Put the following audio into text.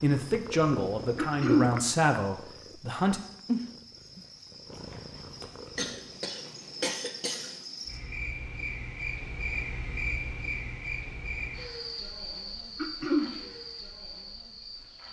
In a thick jungle of the kind around Tsavo, the hunt...